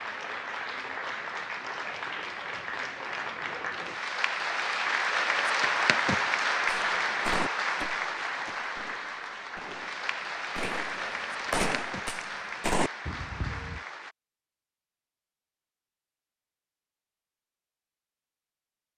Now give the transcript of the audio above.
(no speech)